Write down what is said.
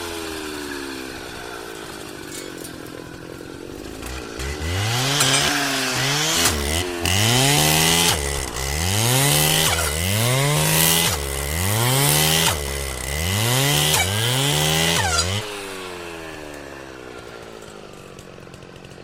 (no speech)